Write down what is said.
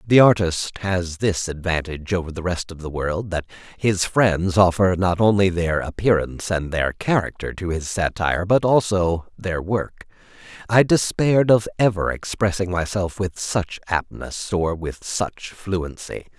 The artist has this advantage over the rest of the world, that his friends offer not only their appearance and their character to his satire, but also their work. I despaired of ever expressing myself with such aptness or with such fluency.